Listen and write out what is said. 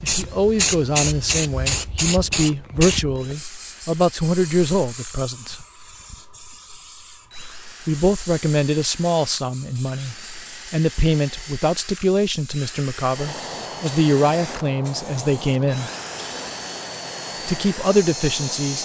If he always goes on in the same way, he must be, virtually, about 200 years old at present. We both recommended a small sum in money, and the payment without stipulation to Mr. Micawber of the Uriah claims as they came in. To keep other deficiencies